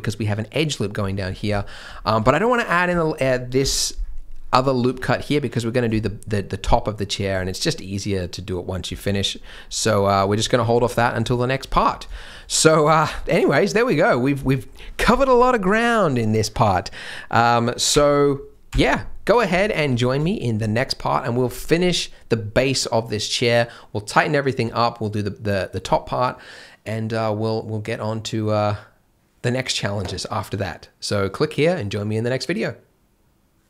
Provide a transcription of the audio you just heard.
because we have an edge loop going down here. But I don't want to add in this other loop cut here because we're going to do the top of the chair, and it's just easier to do it once you finish. So we're just going to hold off that until the next part. So anyways, there we go. We've covered a lot of ground in this part. So yeah, go ahead and join me in the next part, and we'll finish the base of this chair. We'll tighten everything up. We'll do the top part, and we'll get on to the next challenges after that. So click here and join me in the next video.